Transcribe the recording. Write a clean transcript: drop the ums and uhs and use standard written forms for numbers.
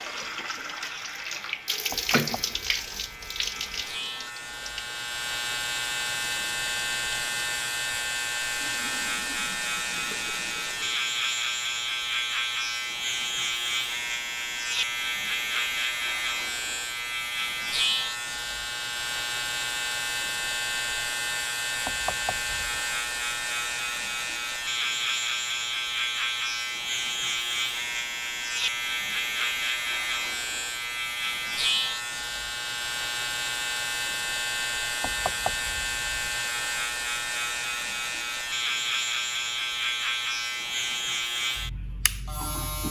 (no speech)